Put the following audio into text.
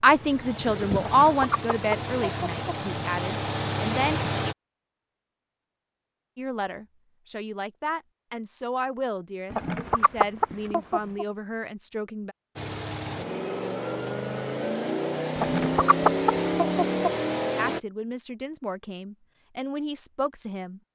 I think the children will all want to go to bed early tonight," he added. And then, "Your letter. Shall you like that?" "And so I will, dearest," he said, leaning fondly over her and stroking back. Acted when Mr. Dinsmore came, and when he spoke to him.